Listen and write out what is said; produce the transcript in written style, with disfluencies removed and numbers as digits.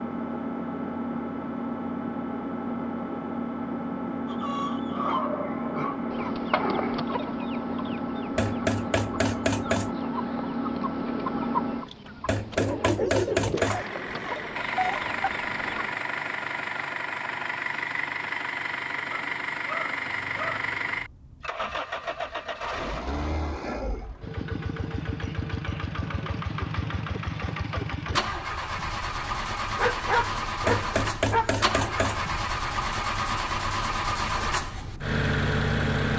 (no speech)